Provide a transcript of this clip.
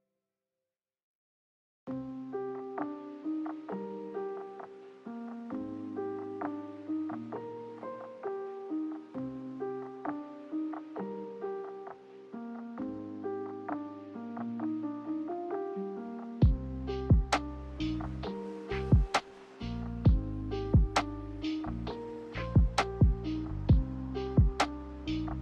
(no speech)